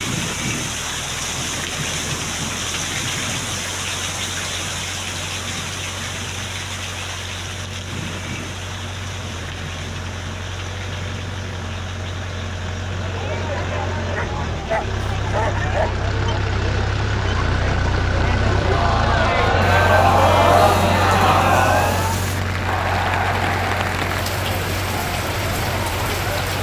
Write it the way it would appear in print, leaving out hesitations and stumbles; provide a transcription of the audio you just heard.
(no speech)